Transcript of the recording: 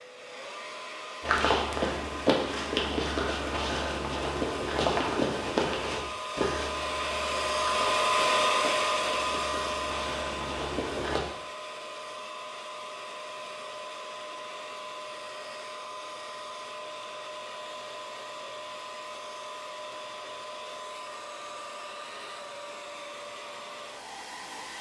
(no speech)